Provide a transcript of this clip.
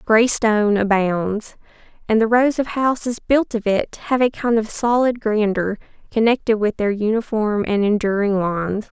Gray stone abounds, and the rows of houses built of it have a kind of solid grandeur connected with their uniform and enduring lines.